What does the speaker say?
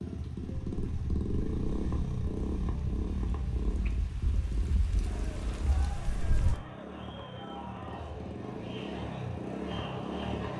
(no speech)